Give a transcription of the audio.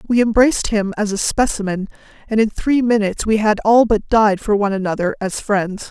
We embraced him as a specimen, and in 3 minutes we had all but died for one another as friends.